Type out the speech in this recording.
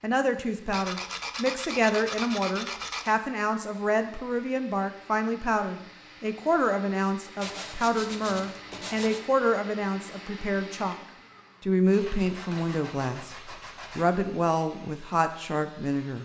and other tooth powder. Mix together in a mortar 1/2 ounce of red Peruvian bark finely powdered, 1/4 ounce of powdered myrrh, and 1/4 ounce of prepared chalk. To remove paint from window glass, rub it well with hot, sharp vinegar.